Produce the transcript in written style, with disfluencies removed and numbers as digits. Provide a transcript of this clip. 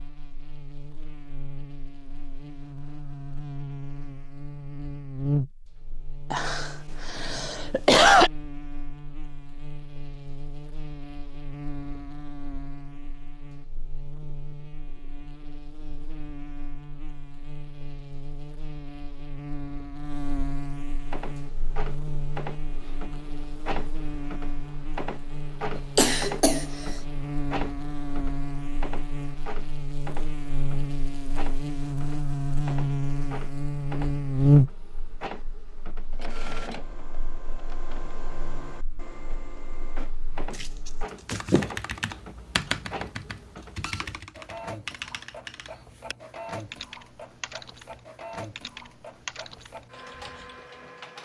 (no speech)